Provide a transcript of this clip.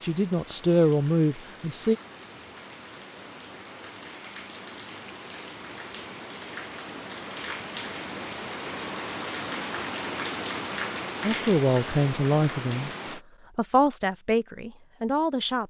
She did not stir or move, and seemed after a while came to life again. A Falstaff bakery, and all the shops